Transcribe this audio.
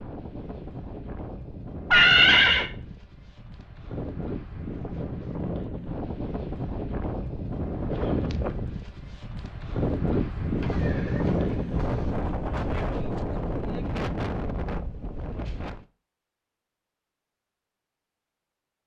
(no speech)